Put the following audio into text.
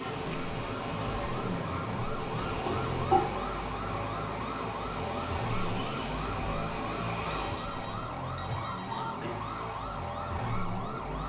(no speech)